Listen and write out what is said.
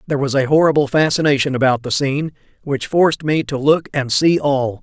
There was a horrible fascination about the scene, which forced me to look and see all.